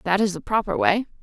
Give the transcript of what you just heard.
That is the proper way.